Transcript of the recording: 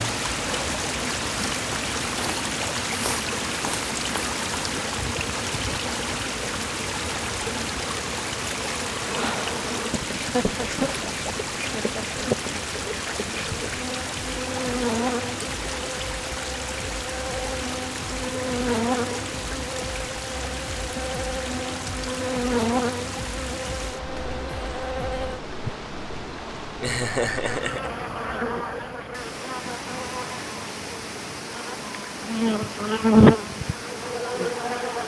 (no speech)